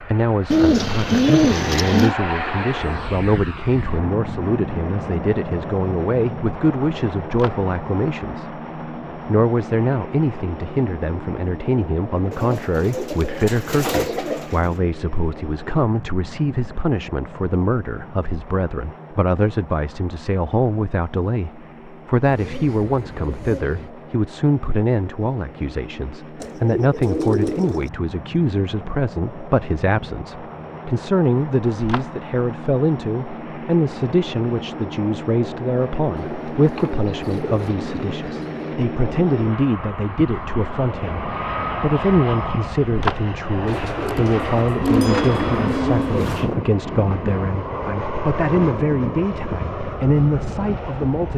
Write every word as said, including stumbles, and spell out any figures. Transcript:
and now was unconscious in a miserable condition, while nobody came to him nor saluted him as they did at his going away, with good wishes of joyful acclamations. Nor was there now anything to hinder them from entertaining him, on the contrary, with bitter curses, while they supposed he was come to receive his punishment for the murder of his brethren. But others advised him to sail home without delay, for that if he were once come thither, he would soon put an end to all accusations, and that nothing afforded any weight to his accusers at present but his absence. Concerning the disease that Herod fell into, and the sedition which the Jews raised thereupon, with the punishment of these seditious. They pretended indeed that they did it to affront him, but if anyone consider the thing truly, they will find that they were guilty of sacrilege against God therein, but that in the very daytime, and in the sight of the multitude,